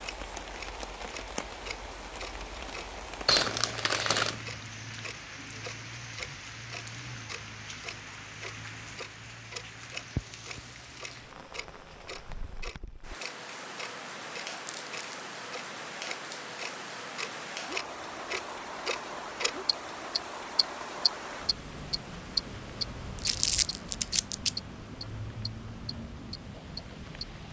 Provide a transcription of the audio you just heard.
(no speech)